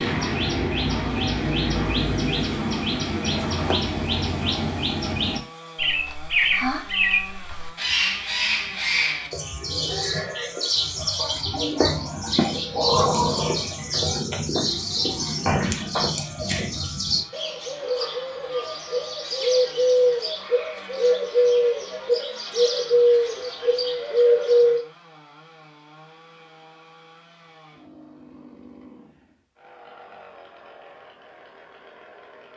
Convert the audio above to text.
(no speech)